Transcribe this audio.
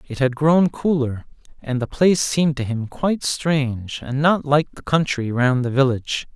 It had grown cooler, and the place seemed to him quite strange and not like the country round the village.